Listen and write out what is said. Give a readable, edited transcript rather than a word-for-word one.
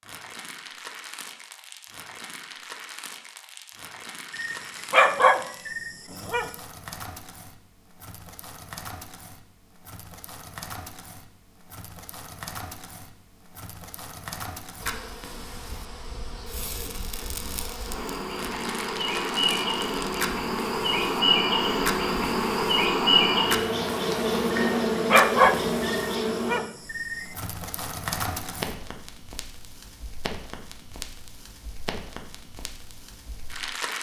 (no speech)